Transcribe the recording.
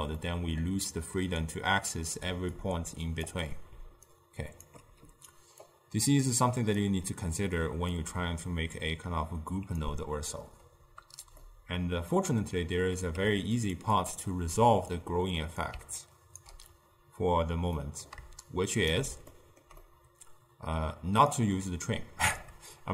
then we lose the freedom to access every point in between. Okay. This is something that you need to consider when you're trying to make a kind of a group node or so. And fortunately, there is a very easy path to resolve the growing effect for the moment, which is not to use the trim.